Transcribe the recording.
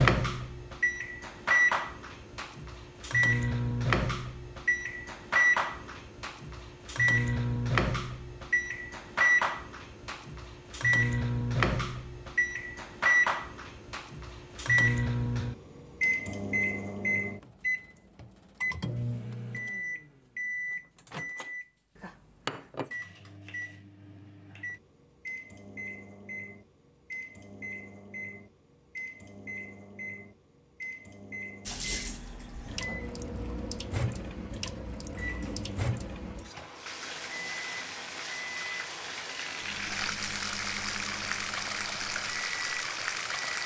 (no speech)